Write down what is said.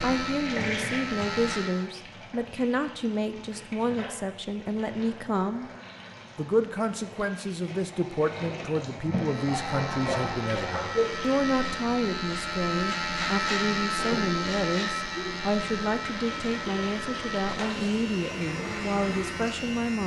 I hear you receive no visitors, but cannot you make just one exception and let me come? The good consequences of this deportment toward the people of these countries have been evident. You are not tired, Miss Gray, after reading so many letters. I should like to dictate my answer to that one immediately, while it is fresh in my mind.